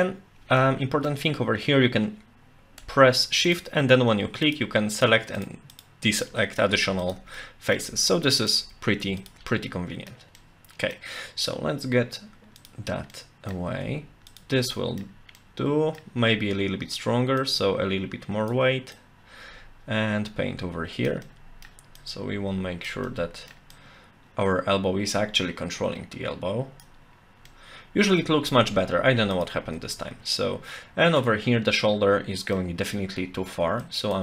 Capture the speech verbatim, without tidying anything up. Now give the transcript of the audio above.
Um, important thing over here, you can press Shift, and then when you click, you can select and deselect additional faces. So this is pretty, pretty convenient. Okay, so let's get that away. This will do, maybe a little bit stronger, so a little bit more weight, and paint over here. So we want to make sure that our elbow is actually controlling the elbow. Usually it looks much better. I don't know what happened this time. So, and over here the shoulder is going definitely too far, so I'm